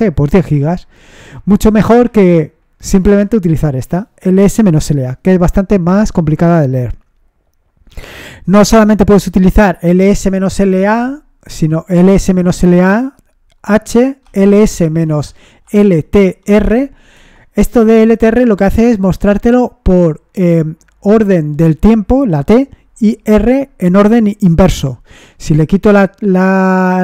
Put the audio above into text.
pues 10 gigas. Mucho mejor que simplemente utilizar esta, ls-la, que es bastante más complicada de leer. No solamente puedes utilizar ls-la, sino ls-la, h, ls-ltr. Esto de LTR lo que hace es mostrártelo por orden del tiempo, la T, y R en orden inverso. Si le quito la